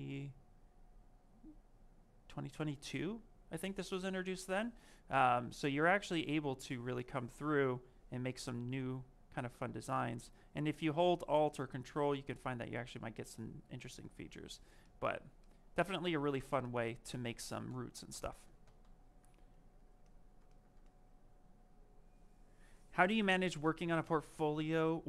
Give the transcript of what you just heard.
2022, I think this was introduced then. So you're actually able to really come through and make some new kind of fun designs. And if you hold Alt or Control, you can find that you actually might get some interesting features. But definitely a really fun way to make some routes and stuff. How do you manage working on a portfolio